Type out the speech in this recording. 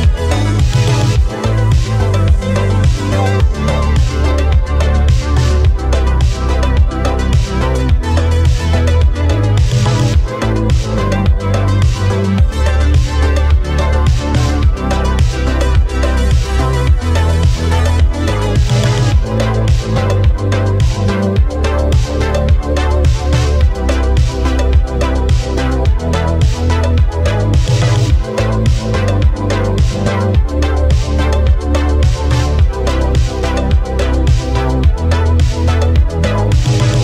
(no speech)